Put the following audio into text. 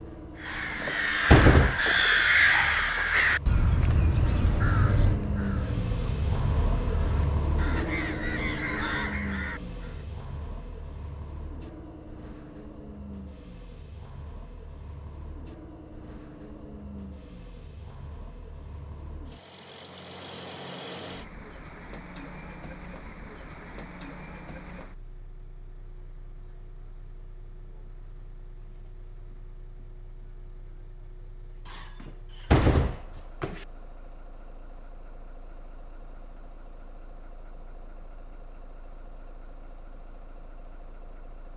(no speech)